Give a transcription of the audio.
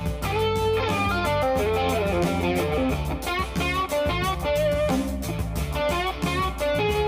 (no speech)